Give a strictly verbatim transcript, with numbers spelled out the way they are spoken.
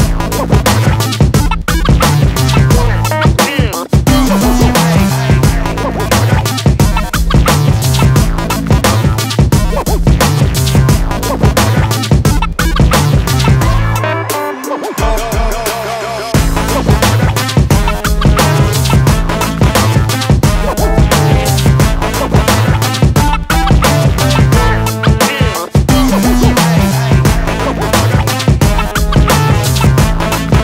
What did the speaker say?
(no speech)